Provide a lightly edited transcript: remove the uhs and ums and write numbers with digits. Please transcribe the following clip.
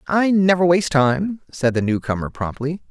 "I never waste time," said the newcomer promptly.